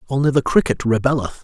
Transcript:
only the cricket rebelleth.